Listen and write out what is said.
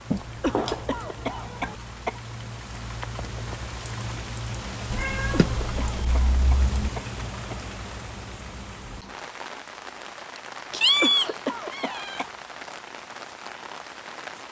(no speech)